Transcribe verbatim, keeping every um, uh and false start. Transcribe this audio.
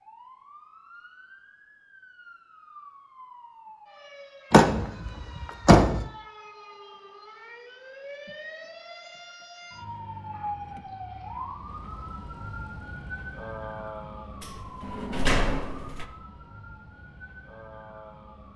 (no speech)